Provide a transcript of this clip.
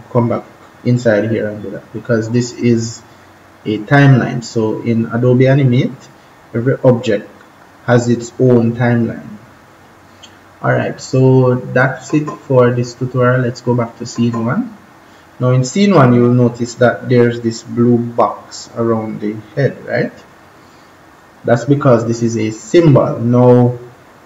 come back inside here and do that, because this is a timeline. So in Adobe Animate, every object has its own timeline. Alright, so that's it for this tutorial. Let's go back to scene 1. Now in scene 1, you'll notice that there's this blue box around the head, right? That's because this is a symbol. Now